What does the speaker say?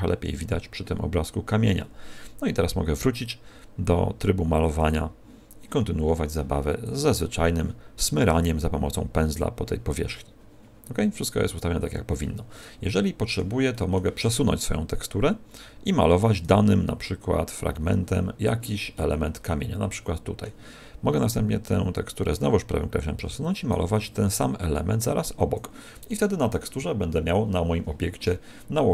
lepiej widać przy tym obrazku kamienia. No i teraz mogę wrócić do trybu malowania i kontynuować zabawę ze zwyczajnym smyraniem za pomocą pędzla po tej powierzchni. Ok? Wszystko jest ustawione tak, jak powinno. Jeżeli potrzebuję, to mogę przesunąć swoją teksturę i malować danym na przykład fragmentem jakiś element kamienia, na przykład tutaj. Mogę następnie tę teksturę znowuż prawym klawiszem przesunąć i malować ten sam element zaraz obok. I wtedy na teksturze będę miał na moim obiekcie nałożone